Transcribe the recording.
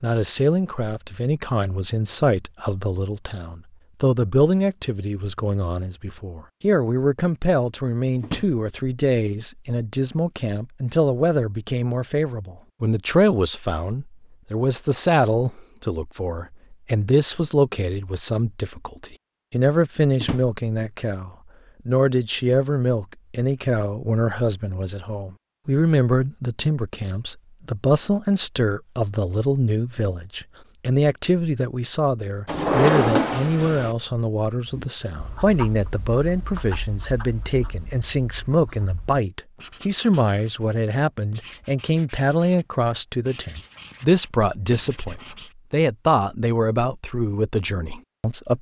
Not a sailing craft of any kind was in sight of the little town, though the building activity was going on as before. Here we were compelled to remain 2 or 3 days in a dismal camp until the weather became more favorable. When the trail was found, there was the saddle to look for, and this was located with some difficulty. She never finished milking that cow, nor did she ever milk any cow when her husband was at home. We remembered the timber camps, the bustle and stir of the little new village, and the activity that we saw there greater than anywhere else on the waters of the Sound. Finding that the boat and provisions had been taken and seeing smoke in the bight, he surmised what had happened and came paddling across to the tent. This brought disappointment. They had thought they were about through with the journey. Up